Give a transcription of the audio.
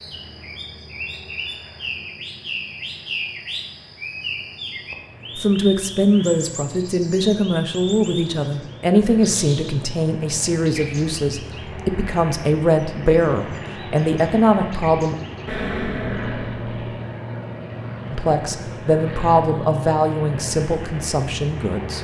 Them to expend those profits in bitter commercial war with each other. Anything is seen to contain a series of uses. It becomes a rent bearer, and the economic problem complex than the problem of valuing simple consumption goods.